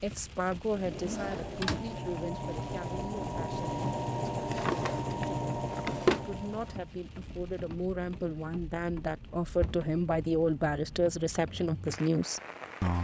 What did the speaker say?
If Spargo had decided complete revenge for the Cavalier fashion in his past, he could not have been afforded a more ample one than that offered to him by the old barrister's reception of this news.